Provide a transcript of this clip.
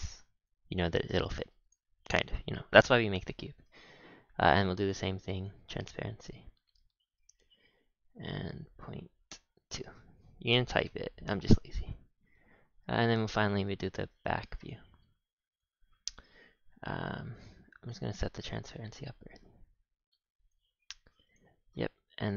you know that it'll fit. Kind of, you know. That's why we make the cube. And we'll do the same thing, transparency. And 0.2. You can type it, I'm just lazy. And then finally we do the back view. I'm just going to set the transparency upward. Yep, and